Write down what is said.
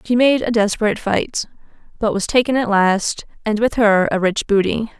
He made a desperate fight, but was taken at last, and with her a rich booty.